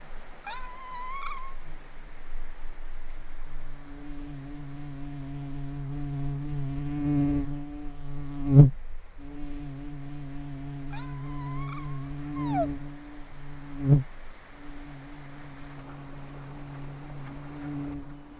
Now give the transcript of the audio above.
(no speech)